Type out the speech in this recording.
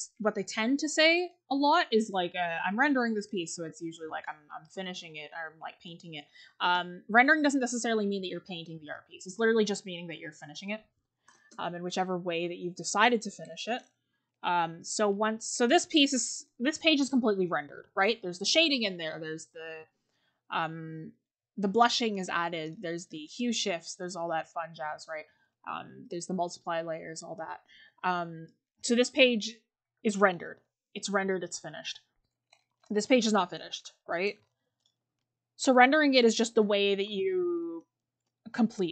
what they tend to say a lot is like, I'm rendering this piece, so it's usually like I'm finishing it or like painting it. Rendering doesn't necessarily mean that you're painting the art piece. It's literally just meaning that you're finishing it in whichever way that you've decided to finish it. So this page is completely rendered, right? There's the shading in there. There's the blushing is added. There's the hue shifts. There's all that fun jazz, right? There's the multiply layers, all that. So this page is rendered. It's rendered, it's finished. This page is not finished, right? So rendering it is just the way that you complete